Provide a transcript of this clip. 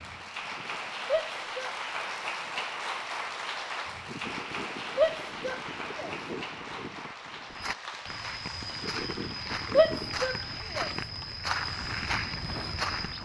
(no speech)